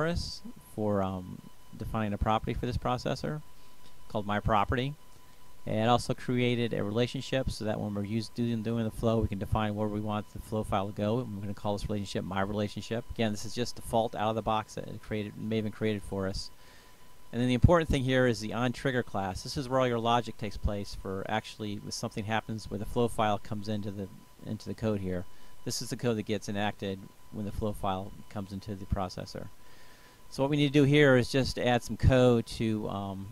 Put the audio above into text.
for defining a property for this processor called myProperty. And it also created a relationship so that when we're doing the flow, we can define where we want the flow file to go. And we're going to call this relationship myRelationship. Again, this is just default out of the box that Maven created for us. And then the important thing here is the onTrigger class. This is where all your logic takes place for actually if something happens where the flow file comes into the code here. This is the code that gets enacted when the flow file comes into the processor. So what we need to do here is just add some code to